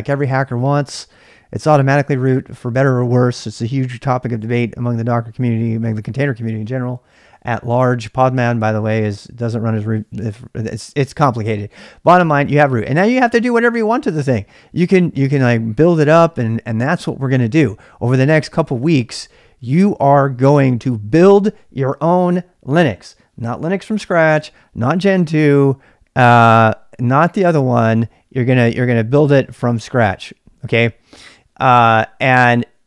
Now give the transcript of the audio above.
every hacker wants. It's automatically root, for better or worse. It's a huge topic of debate among the Docker community, among the container community in general, at large. Podman, by the way, doesn't run as root. It's complicated. Bottom line, you have root, and now you have to do whatever you want to the thing. You can like build it up, and that's what we're going to do over the next couple weeks. You are going to build your own Linux, not Linux from scratch, not Gentoo, not the other one. You're gonna build it from scratch. Okay. And